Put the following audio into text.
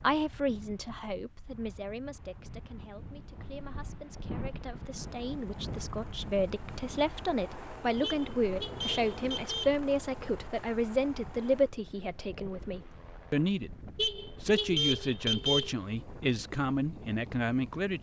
I have reason to hope that Miserrimus Dexter can help me to clear my husband's character of the stain which the Scotch verdict has left on it. By look and word, I showed him as firmly as I could that I resented the liberty he had taken with me. Needed. Such a usage, unfortunately, is common in economic literature.